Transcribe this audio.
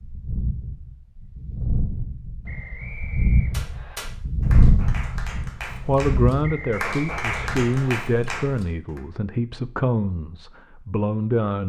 While the ground at their feet was strewn with dead fern needles and heaps of cones blown down